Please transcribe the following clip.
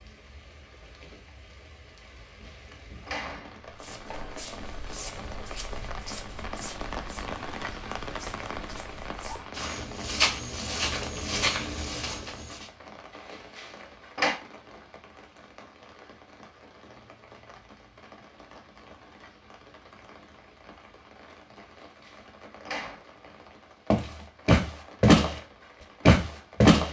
(no speech)